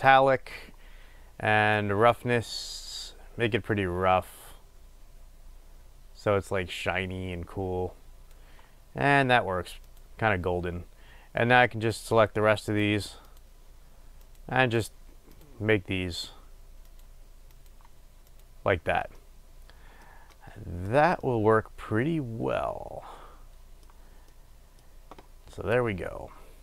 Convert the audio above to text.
metallic, and roughness, make it pretty rough, so it's like shiny and cool, and that works, kind of golden. And now I can just select the rest of these and just make these like that. That will work pretty well. So there we go.